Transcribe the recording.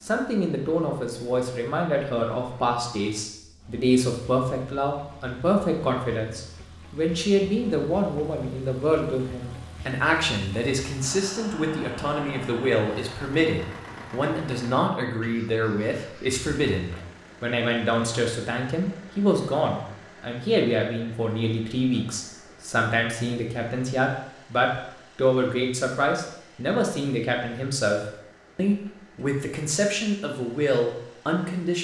Something in the tone of his voice reminded her of past days, the days of perfect love and perfect confidence, when she had been the one woman in the world to him. An action that is consistent with the autonomy of the will is permitted. One that does not agree therewith is forbidden. When I went downstairs to thank him, he was gone, and here we have been for nearly 3 weeks, sometimes seeing the captain's yacht, but, to our great surprise, never seeing the captain himself. With the conception of a will unconditioned